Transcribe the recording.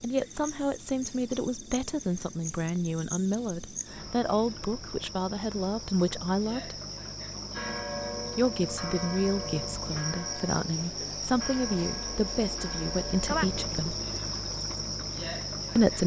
and yet somehow it seemed to me that it was better than something brand new and unmellowed. That old book which Father had loved and which I loved. Your gifts have been real gifts, Clorinda, said Aunt Emmy. Something of you, the best of you, went into each of them. Minutes